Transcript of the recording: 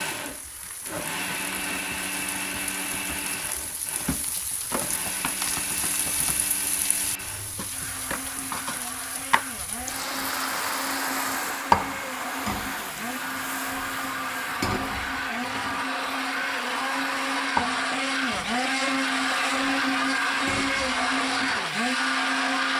(no speech)